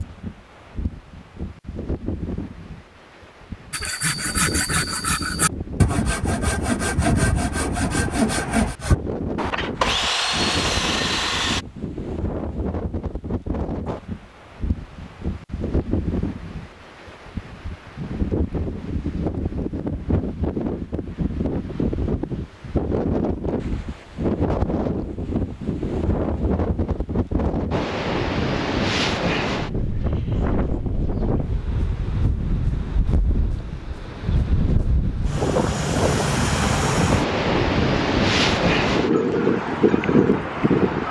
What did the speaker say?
(no speech)